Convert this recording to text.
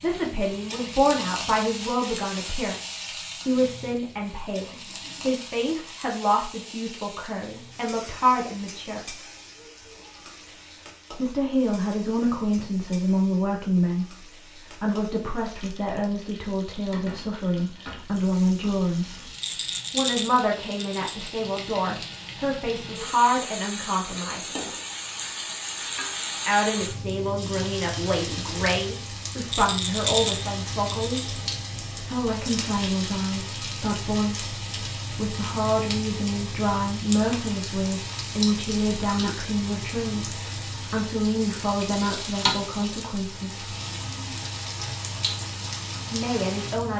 This opinion was borne out by his woe-begone appearance. He was thin and pale. His face had lost its youthful curves and looked hard and mature. Mr. Hale had his own acquaintances among the working men, and was depressed with their earnestly told tales of suffering and long endurance. When his mother came in at the stable door, her face was hard and uncompromising. "Out in the stable grooming up Lady Gray," responded her older son sulkily. How reconcile those eyes, that voice, with the hard reasoning, dry, merciless way in which he laid down that clean retrieve, and serenely followed them out to their full consequences. May, in his own